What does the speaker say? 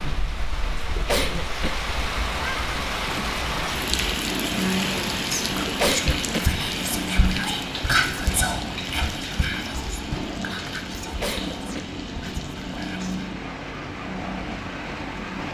(no speech)